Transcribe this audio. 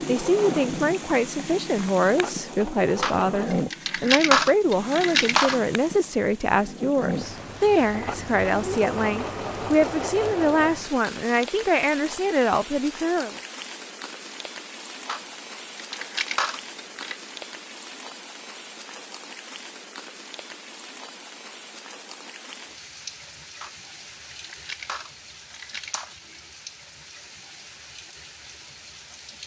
"They seem to think mine quite sufficient, Horace," replied his father, "and I am afraid will hardly consider it necessary to ask yours." "There!" cried Elsie at length, "we have examined the last one, and I think I understand it all pretty thoroughly."